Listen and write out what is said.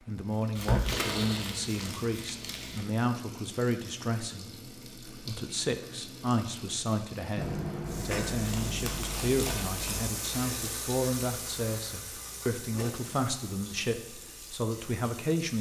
and the morning watch the wind and sea increased, and the outlook was very distressing. But at 6, ice was sighted ahead. At 8 AM the ship was clear of the ice and headed south with fore and aft sail set, drifting a little faster than the ship, so that we have occasionally